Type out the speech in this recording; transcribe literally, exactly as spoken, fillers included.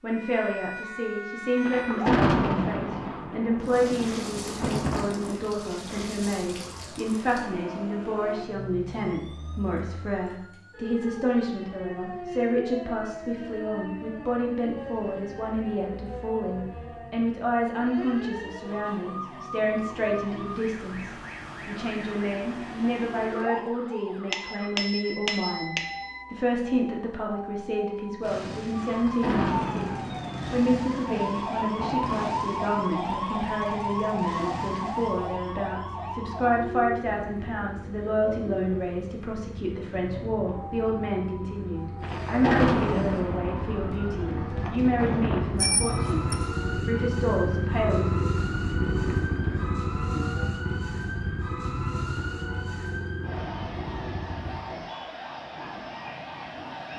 When fairly out to sea, she seemed to open herself to fate, and employed the interview between Colonel Dordos and her maid in fascinating the boorish young lieutenant, Maurice Frere. To his astonishment, however, Sir Richard passed swiftly on, with body bent forward as one in the act of falling, and with eyes unconscious of surroundings, staring straight into the distance. You change your name, you never by word or deed make claim on me or mine. The first hint that the public received of his wealth was in seventeen ninety-six, when Mister Sabine, one of the shipwrights to the government, a comparatively young man of forty-four or thereabouts, subscribed five thousand pounds to the loyalty loan raised to prosecute the French war. The old man continued, I married you, Eleanor Wade, for your beauty. You married me for my fortune. Rufus Dawes, a pale